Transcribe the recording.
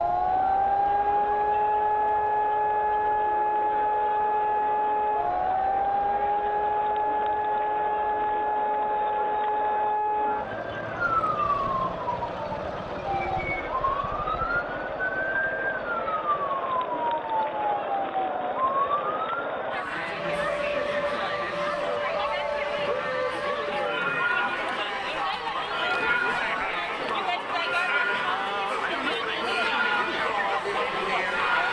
(no speech)